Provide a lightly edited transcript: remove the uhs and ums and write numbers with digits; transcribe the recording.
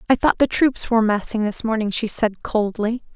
"I thought the troops were massing this morning," she said coldly.